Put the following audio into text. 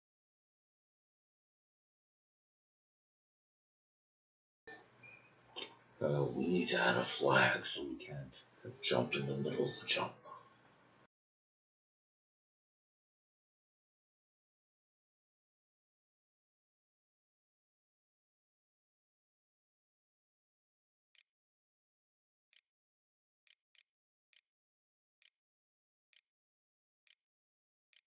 We need to add a flag so we can't jump in the middle of the jump.